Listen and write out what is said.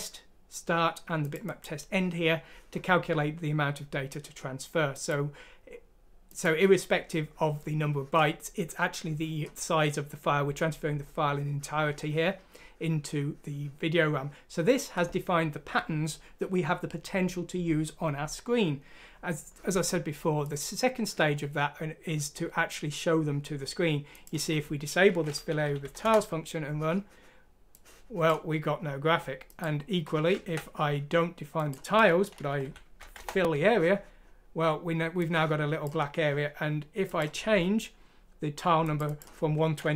test start and the bitmap test end here to calculate the amount of data to transfer. So irrespective of the number of bytes, it's actually the size of the file. We're transferring the file in entirety here into the video RAM. So this has defined the patterns that we have the potential to use on our screen. As I said before, the second stage of that is to actually show them to the screen. You see, if we disable this fill area with tiles function and run, well, we got no graphic. And equally, if I don't define the tiles, but I fill the area, well, we've now got a little black area. And if I change the tile number from 120